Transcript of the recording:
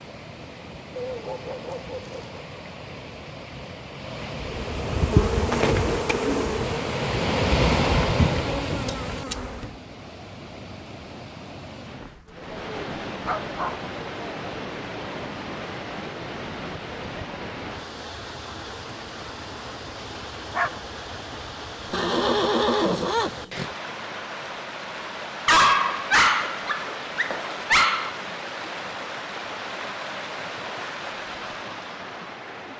(no speech)